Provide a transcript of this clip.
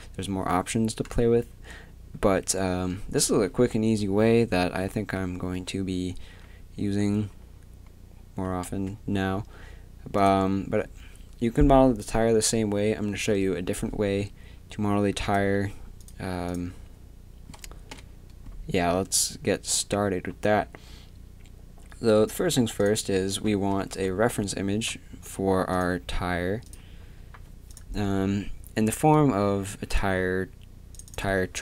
there's more options to play with. But this is a quick and easy way that I think I'm going to be using more often now. But you can model the tire the same way. I'm going to show you a different way to model the tire. Yeah, let's get started with that. So the first things first is we want a reference image for our tire in the form of a tire